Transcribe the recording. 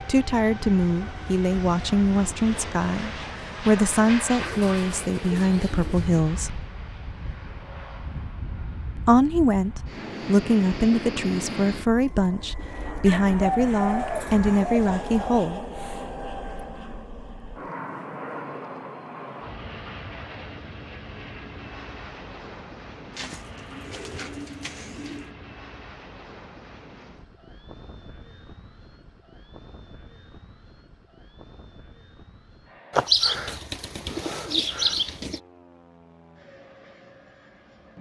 Too tired to move, he lay watching the western sky, where the sun set gloriously behind the purple hills. On he went, looking up into the trees for a furry bunch behind every log and in every rocky hole.